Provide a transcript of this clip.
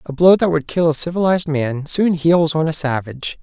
A blow that would kill a civilized man soon heals on a savage.